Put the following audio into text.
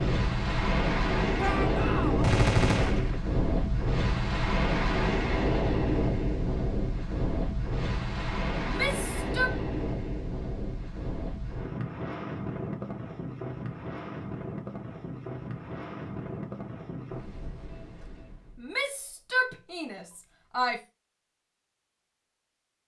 Mr. Penis, I